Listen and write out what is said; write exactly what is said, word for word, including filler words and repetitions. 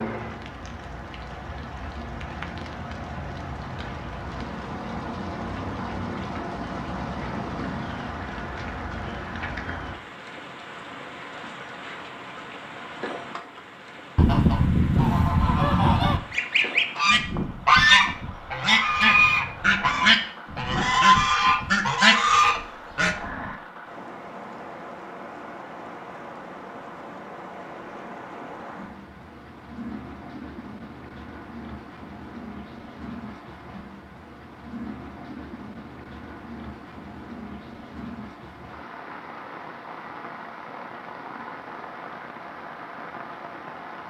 (no speech)